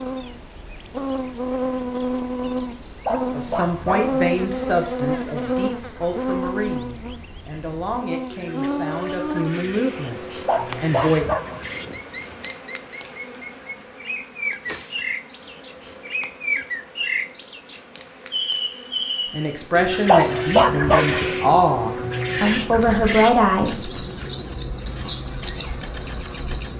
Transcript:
of some white-veined substance of deep ultramarine, and along it came the sound of human movement and voice. An expression that deepened into awe over her bright eyes.